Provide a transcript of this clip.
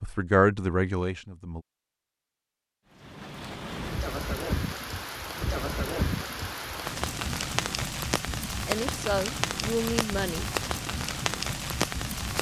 with regard to the regulation of the malaria. And if so, you'll need money.